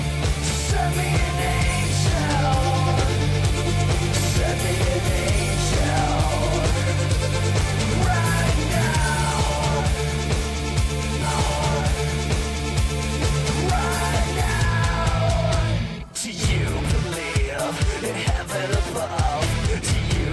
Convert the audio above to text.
(no speech)